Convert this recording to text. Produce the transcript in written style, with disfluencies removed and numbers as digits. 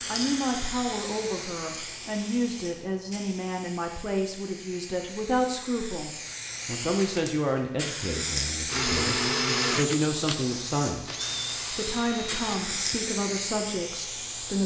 I knew my power over her, and used it as any man in my place would have used it, without scruple. Now, somebody says you are an educated man. Says you know something of science. The time had come to speak of other subjects.